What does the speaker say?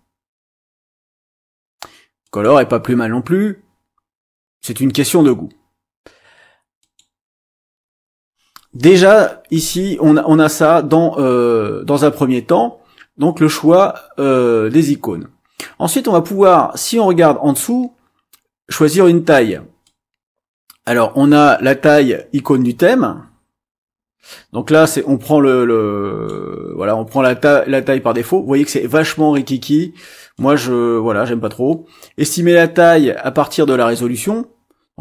Color est pas plus mal non plus. C'est une question de goût. Déjà, ici, on a ça dans un premier temps, donc le choix des icônes. Ensuite, on va pouvoir, si on regarde en dessous, choisir une taille. Alors, on a la taille icône du thème. Donc là, on prend voilà, on prend la taille par défaut. Vous voyez que c'est vachement rikiki. Moi, voilà, j'aime pas trop. Estimer la taille à partir de la résolution.